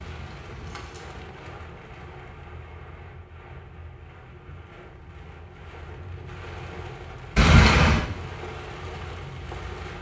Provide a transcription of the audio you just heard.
(no speech)